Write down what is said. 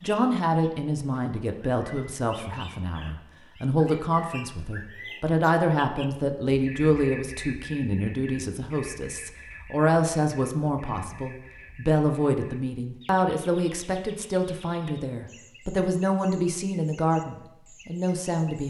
John had it in his mind to get Belle to himself for half an hour and hold a conference with her, but it either happened that Lady Julia was too keen in her duties as a hostess, or else, as was more possible, Belle avoided the meeting. Out as though he expected still to find her there, but there was no one to be seen in the garden, and no sound to be